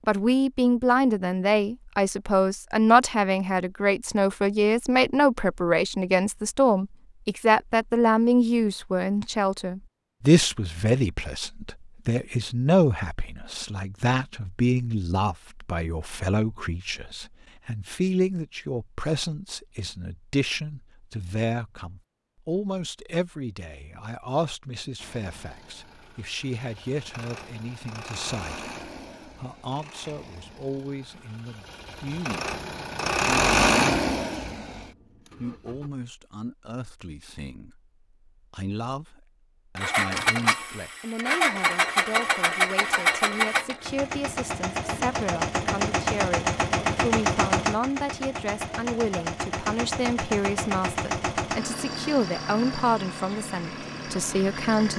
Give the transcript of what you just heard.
But we, being blinder than they, I suppose, and not having had a great snow for years, made no preparation against the storm, except that the lambing ewes were in shelter. This was very pleasant. There is no happiness like that of being loved by your fellow creatures, and feeling that your presence is an addition to their comfort. Almost every day I asked Mrs. Fairfax if she had yet heard anything to say. Her answer was always in the "You almost unearthly thing. I love as my own flesh." In the neighbourhood of Udolpho he waited till he had secured the assistance of several of the condottieri, whom he found none that he addressed unwilling to punish their imperious master, and to secure their own pardon from the Senate, to see her countenance